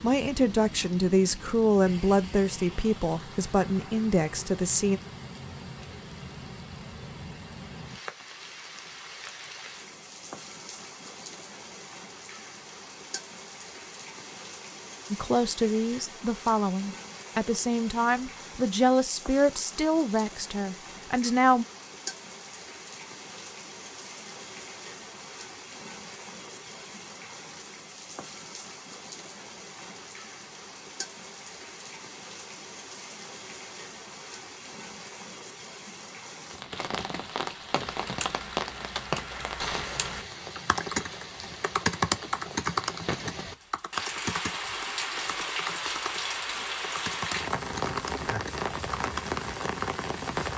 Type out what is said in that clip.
My introduction to these cruel and bloodthirsty people is but an index to the scene. Close to these, the following. At the same time, the jealous spirit still vexed her, and now